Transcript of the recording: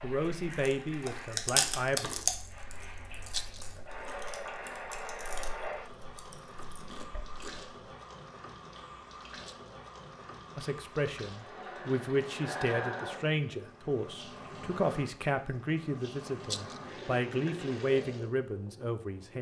Rosy baby with her black eyebrows. Expression with which she stared at the stranger. Horse took off his cap and greeted the visitor by gleefully waving the ribbons over his head.